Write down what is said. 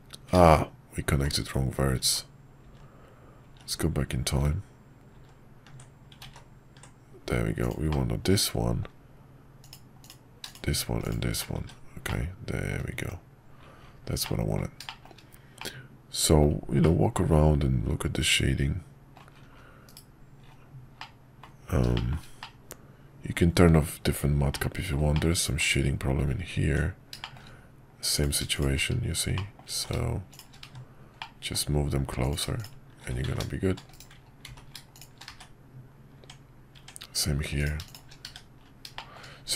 Ah, we connected wrong words. Let's go back in time. There we go. We want this one, and this one. Okay, there we go. That's what I wanted. So, you know, walk around and look at the shading. You can turn off different matcap if you want. There's some shading problem in here. Same situation, you see. So just move them closer and you're gonna be good. Same here.